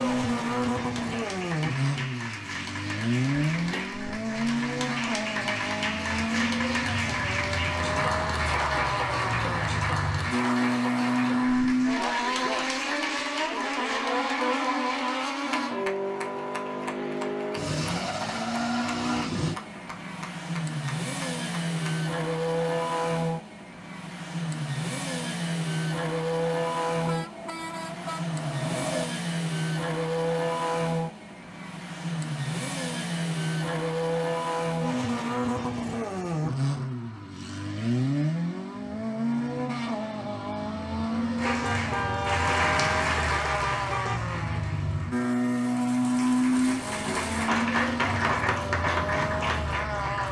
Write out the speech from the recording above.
(no speech)